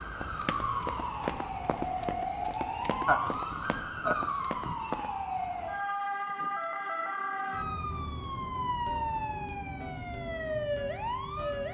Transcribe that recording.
(no speech)